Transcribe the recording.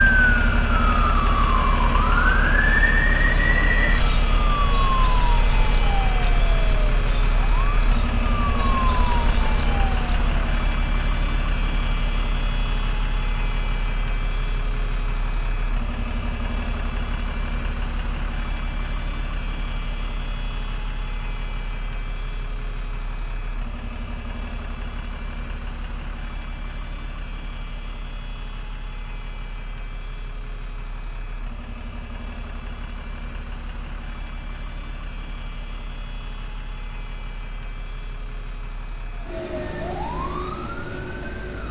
(no speech)